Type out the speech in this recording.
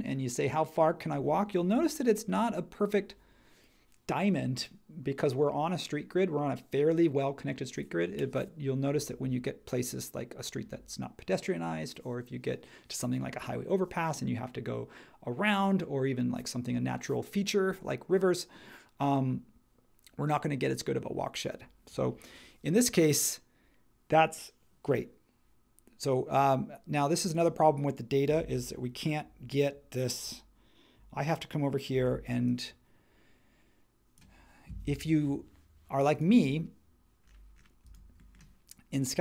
and you say, how far can I walk? You'll notice that it's not a perfect diamond because we're on a street grid. We're on a fairly well-connected street grid, but you'll notice that when you get places like a street that's not pedestrianized, or if you get to something like a highway overpass and you have to go around, or even like something, a natural feature like rivers, we're not going to get as good of a walk shed. So in this case, that's great. So now this is another problem with the data, is that we can't get this. I have to come over here, and if you are like me, in